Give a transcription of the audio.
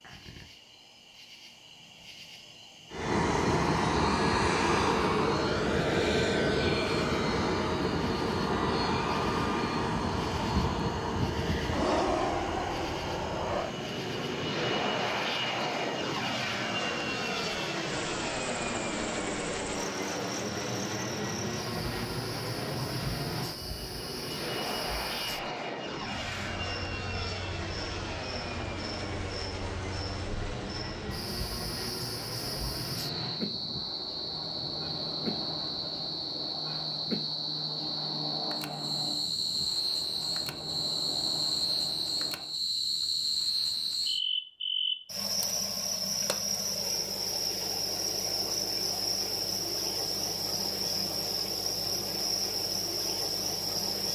(no speech)